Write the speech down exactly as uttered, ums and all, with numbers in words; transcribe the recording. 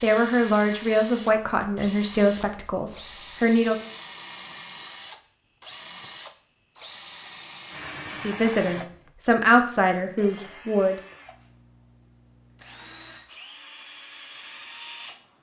There were her large reels of white cotton and her steel spectacles. Her needle... A visitor. Some outsider who would...